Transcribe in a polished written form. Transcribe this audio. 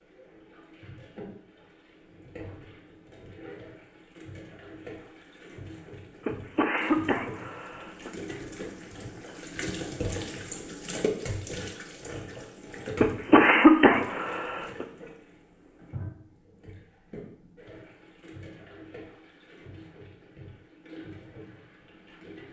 (no speech)